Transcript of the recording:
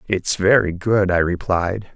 "It's very good," I replied.